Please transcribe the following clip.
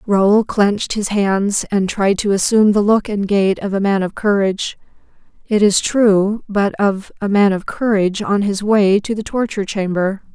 Raoul clenched his hands and tried to assume the look and gait of a man of courage. It is true, but of a man of courage on his way to the torture chamber.